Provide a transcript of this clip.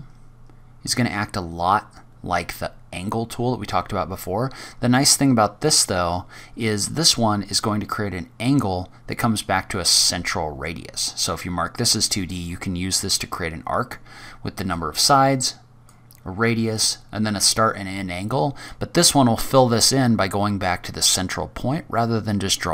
is going to act a lot like the angle tool that we talked about before. The nice thing about this though is this one is going to create an angle that comes back to a central radius. So if you mark this as 2D, you can use this to create an arc with the number of sides, a radius, and then a start and end angle. But this one will fill this in by going back to the central point rather than just drawing